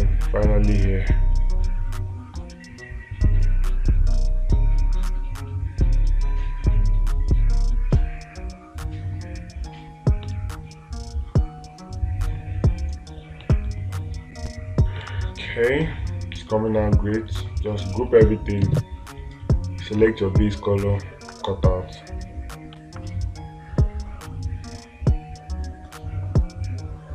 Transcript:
Finally here. Okay, it's coming out great. Just group everything, select your base color, cut out.